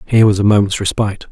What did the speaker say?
Here was a moment's respite.